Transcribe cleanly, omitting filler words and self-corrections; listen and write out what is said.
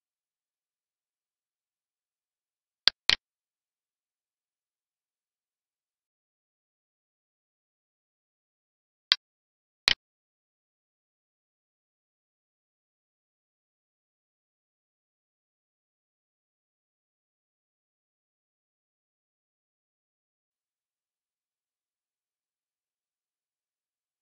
(no speech)